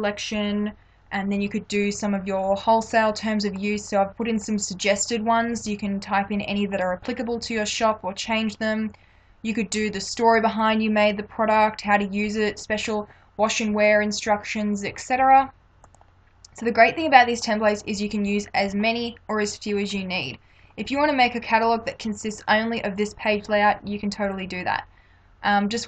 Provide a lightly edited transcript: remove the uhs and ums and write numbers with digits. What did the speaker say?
collection, and then you could do some of your wholesale terms of use. So I've put in some suggested ones. You can type in any that are applicable to your shop or change them. You could do the story behind you made the product, how to use it, special wash and wear instructions, etc. So the great thing about these templates is you can use as many or as few as you need. If you want to make a catalog that consists only of this page layout, you can totally do that. Just